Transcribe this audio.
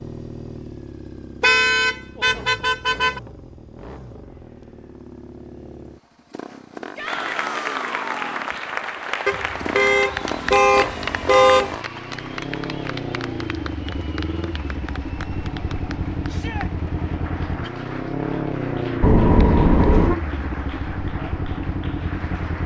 (no speech)